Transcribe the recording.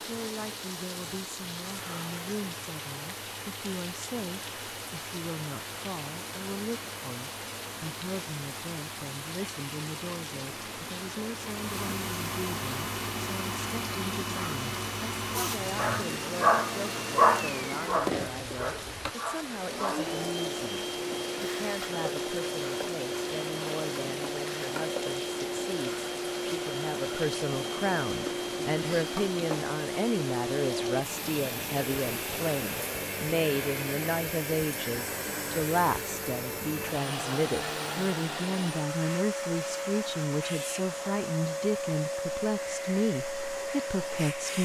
More likely there will be some water in the room suddenly. If you are safe, if you will not fall, I will look for it. I held my breath and listened in the doorway, but there was no sound of anyone breathing, so I stepped into silence. I suppose I ought to enjoy the pleasure of going on where I work, but somehow it doesn't amuse me. You can't have a personal taste any more than when her husband succeeds. She can have a personal crown, and her opinion on any matter is rusty and heavy and plain, made in the night of ages, to last and be transmitted. Heard again that unearthly screeching which had so frightened Dick and perplexed me. It perplexed me.